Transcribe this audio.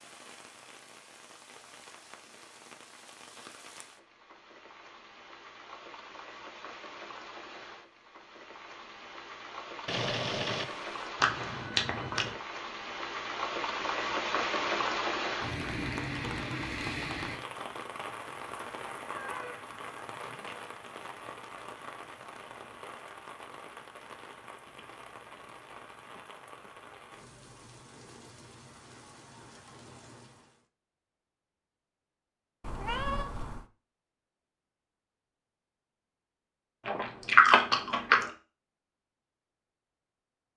(no speech)